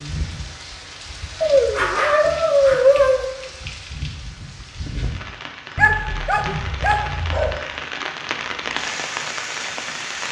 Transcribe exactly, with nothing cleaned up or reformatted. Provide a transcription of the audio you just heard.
(no speech)